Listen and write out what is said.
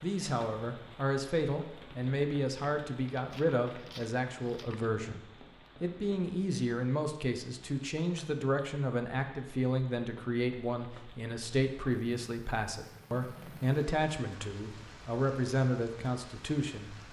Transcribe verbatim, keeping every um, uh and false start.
These, however, are as fatal and may be as hard to be got rid of as actual aversion. It being easier in most cases to change the direction of an active feeling than to create one in a state previously passive, or, and attachment to, a representative constitution